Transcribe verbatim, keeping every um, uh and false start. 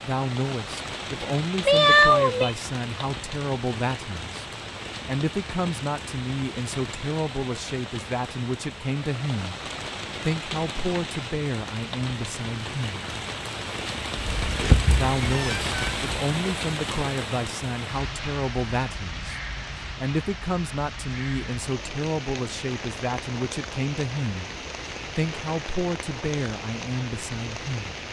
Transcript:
Thou knowest, if only from the cry of thy Son, how terrible that is. And if it comes not to me in so terrible a shape as that in which it came to him, think how poor to bear I am beside him. Thou knowest, if only from the cry of thy Son, how terrible that is. And if it comes not to me in so terrible a shape as that in which it came to him, think how poor to bear I am beside him.